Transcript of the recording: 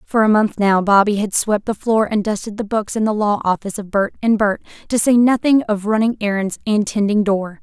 For a month now, Bobby had swept the floor and dusted the books in the law office of Burt & Burt, to say nothing of running errands and tending door.